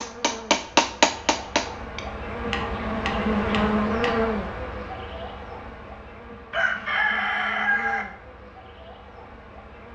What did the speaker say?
(no speech)